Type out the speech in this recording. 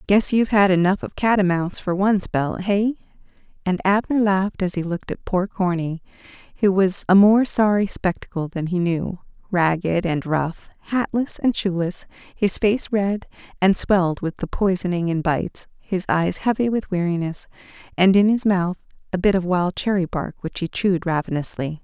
Guess you've had enough of catamounts for one spell, hey?" And Abner laughed as he looked at poor Corny, who was a more sorry spectacle than he knew, ragged and rough, hatless and shoeless, his face red and swelled with the poisoning and bites, his eyes heavy with weariness, and in his mouth a bit of wild cherry bark which he chewed ravenously.